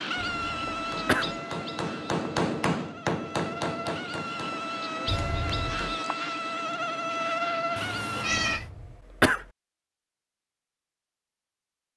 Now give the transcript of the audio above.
(no speech)